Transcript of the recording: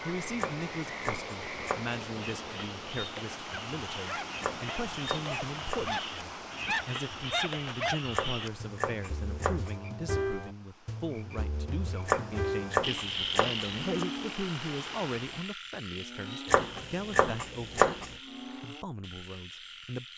Harry seized Nicholas briskly, imagining this to be characteristic of the military, and questioned him with an important air, as if considering the general progress of affairs, and approving and disapproving, with full right to do so. He exchanged kisses with the landowner, with whom he was already on the friendliest terms, galloped back over the abominable roads, and the